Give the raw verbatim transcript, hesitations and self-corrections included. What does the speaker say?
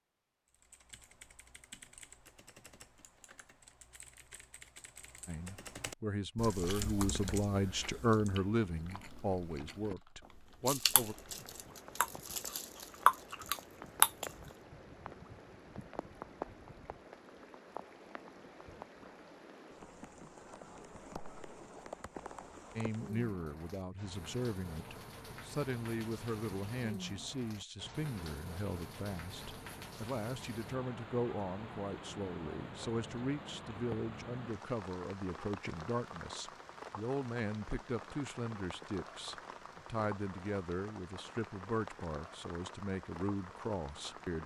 Where his mother, who was obliged to earn her living, always worked. Once over... came nearer without his observing it. Suddenly, with her little hand, she seized his finger and held it fast. At last, he determined to go on quite slowly, so as to reach the village under cover of the approaching darkness. The old man picked up two slender sticks, tied them together with a strip of birch bark so as to make a rude cross.